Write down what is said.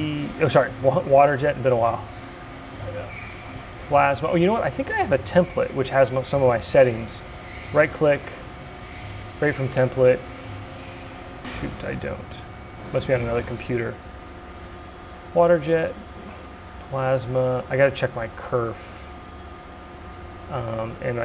WaterJet, been a while. Plasma. Oh, you know what? I think I have a template which has some of my settings. Right click, right from template. Shoot, I don't. Must be on another computer. WaterJet, plasma. I gotta check my kerf. And